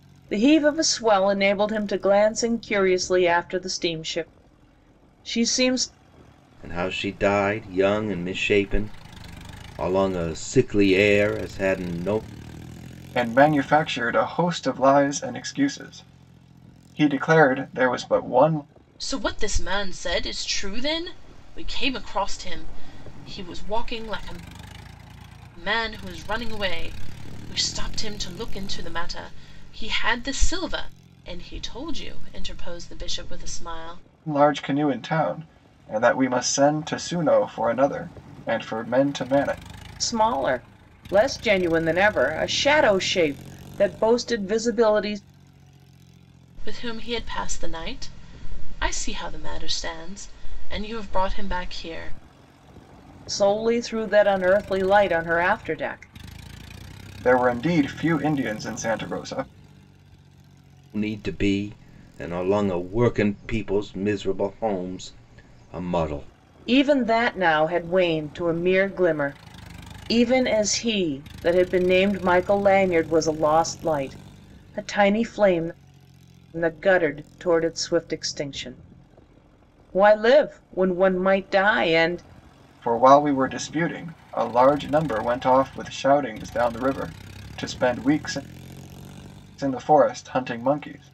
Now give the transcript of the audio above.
The heave of a swell enabled him to glance incuriously after the steamship. "She seems—" "And how she died, young and misshapen, along a sickly air as hadn't no—" and manufactured a host of lies and excuses. He declared there was but one— "So what this man said is true, then? We came across him. He was walking like a man who is running away. We stopped him to look into the matter. He had the silver." "And he told you," interposed the bishop with a smile, "large canoe in town, and that we must send to Suno for another, and for men to man it." Smaller, less genuine than ever, a shadow shape that boasted visibility. "With whom he had passed the night? I see how the matter stands, and you have brought him back here." Solely through that unearthly light on her afterdeck. There were indeed few Indians in Santa Rosa. Need to be, and along of working people's miserable homes, a muddle. Even that now had waned to a mere glimmer, even as he that had been named Michael Lanyard was a lost light, a tiny flame that guttered toward its swift extinction. Why live when one might die? And for while we were disputing, a large number went off with shoutings down the river, to spend weeks in the forest hunting monkeys.